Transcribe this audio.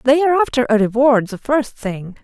They are after a reward the first thing.